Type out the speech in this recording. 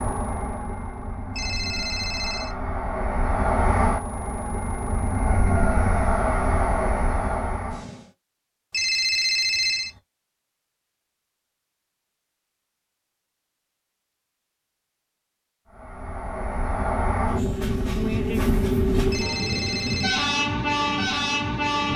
(no speech)